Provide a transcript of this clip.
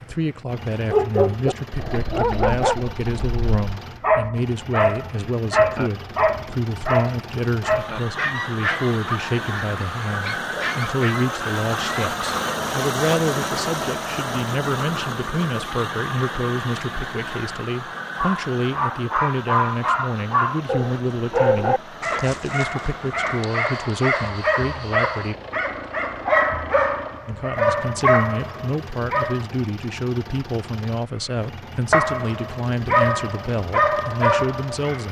3 o'clock that afternoon, Mr. Pickwick took a last look at his little room and made his way, as well as he could, through the throng of debtors that pressed eagerly forward to shake him by the hand, until he reached the lodge steps. "I would rather that the subject should be never mentioned between us, Parker," interposed Mr. Pickwick hastily. Punctually at the appointed hour next morning, the good-humored little attorney tapped at Mr. Pickwick's door, which was opened with great alacrity. Cottons, considering it no part of his duty to show the people from the office out, consistently declined to answer the bell, and they showed themselves in.